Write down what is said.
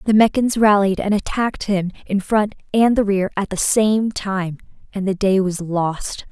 The Meccans rallied and attacked him in front and the rear at the same time, and the day was lost.